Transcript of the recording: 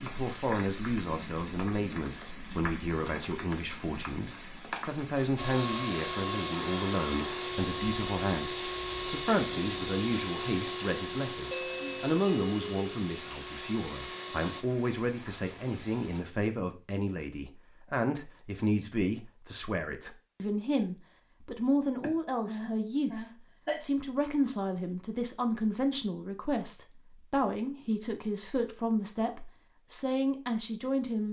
Poor foreigners lose ourselves in amazement when we hear about your English fortunes. £7,000 a year for a lady all alone, and a beautiful house. Sir Francis, with unusual haste, read his letters, and among them was one from Miss Altifiora. I am always ready to say anything in the favour of any lady, and, if needs be, to swear it. In him, but more than all else her youth, seemed to reconcile him to this unconventional request. Bowing, he took his foot from the step, saying as she joined him,